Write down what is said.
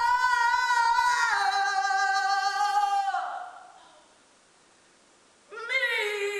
(no speech)